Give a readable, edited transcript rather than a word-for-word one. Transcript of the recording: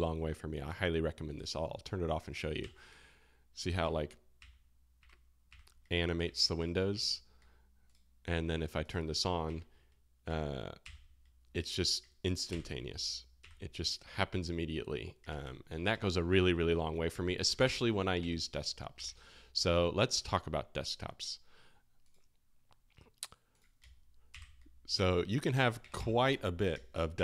long way for me. I highly recommend this. I'll turn it off and show you. See how like animates the windows, and then if I turn this on, it's just instantaneous. It just happens immediately, and that goes a really, really long way for me, especially when I use desktops. So let's talk about desktops. So you can have quite a bit of